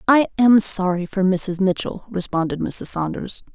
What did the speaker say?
"I am sorry for Mrs. Mitchell," responded Mrs. Saunders.